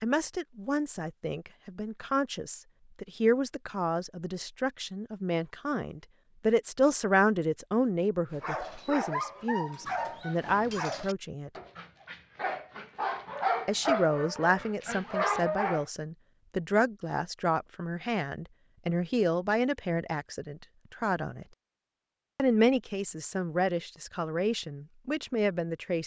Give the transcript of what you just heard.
I must at once, I think, have been conscious that here was the cause of the destruction of mankind, that it still surrounded its own neighbourhood with poisonous fumes, and that I was approaching it. As she rose, laughing at something said by Wilson, the drug glass dropped from her hand, and her heel, by an apparent accident, trod on it. And in many cases some reddish discoloration, which may have been the trace